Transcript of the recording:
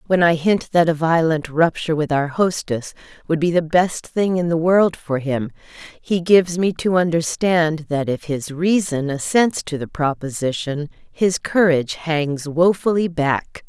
when I hint that a violent rupture with our hostess would be the best thing in the world for him, he gives me to understand that if his reason assents to the proposition, his courage hangs woefully back.